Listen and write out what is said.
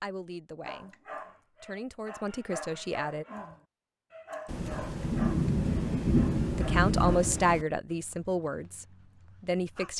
I will lead the way. Turning towards Monte Cristo, she added. The Count almost staggered at these simple words. Then he fixed